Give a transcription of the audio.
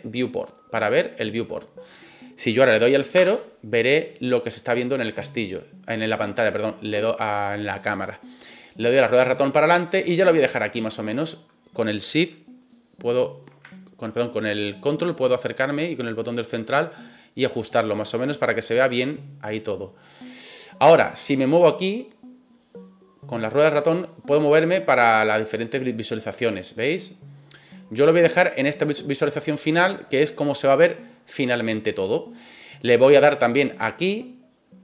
viewport, para ver el viewport. Si yo ahora le doy el 0, veré lo que se está viendo en el castillo, en la pantalla, perdón, le doy en la cámara. Le doy a la rueda de ratón para adelante y ya lo voy a dejar aquí más o menos. Con el Shift puedo, con el Control puedo acercarme y con el botón del central y ajustarlo más o menos para que se vea bien ahí todo. Ahora, si me muevo aquí, con la rueda de ratón puedo moverme para las diferentes visualizaciones, ¿veis? Yo lo voy a dejar en esta visualización final, que es como se va a ver finalmente todo. Le voy a dar también aquí